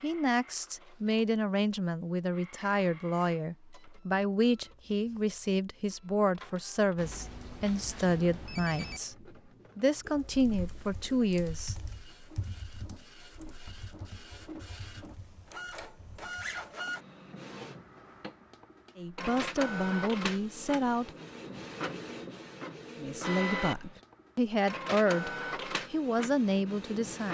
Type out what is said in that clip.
He next made an arrangement with a retired lawyer, by which he received his board for service and studied nights. This continued for 2 years. A Buster Bumblebee set out Miss Ladybug. He had erred. He was unable to decide.